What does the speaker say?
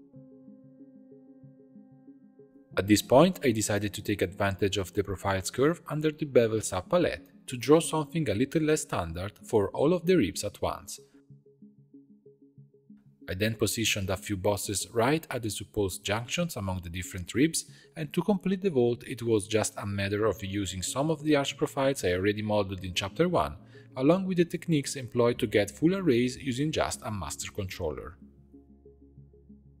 At this point, I decided to take advantage of the profiles curve under the bevel sub-palette to draw something a little less standard for all of the ribs at once. I then positioned a few bosses right at the supposed junctions among the different ribs, and to complete the vault it was just a matter of using some of the arch profiles I already modeled in Chapter 1, along with the techniques employed to get full arrays using just a master controller.